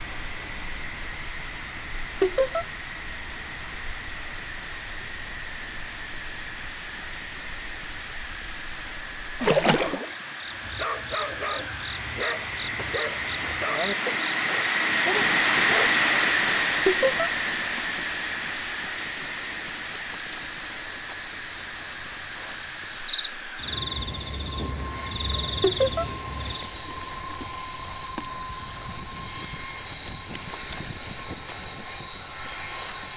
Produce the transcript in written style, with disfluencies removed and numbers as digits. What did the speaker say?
(no speech)